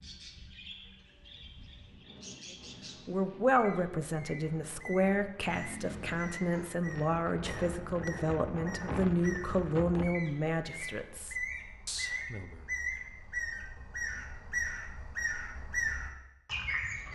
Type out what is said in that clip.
We're well represented in the square cast of countenance and large physical development of the new colonial magistrates. Milburn.